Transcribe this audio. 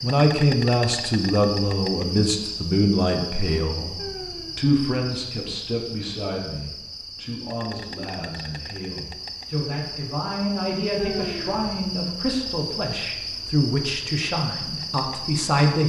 When I came last to Ludlow amidst the moonlight pale, 2 friends kept step beside me, 2 honest lads in hail. To that divine idea take a shrine of crystal flesh through which to shine, out beside the